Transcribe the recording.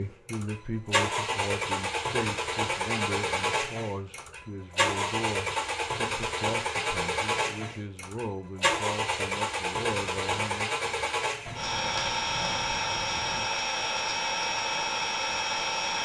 The people of the collecting states this wonder and applause to his very door, took the cross with his robe and called so much the Lord by him.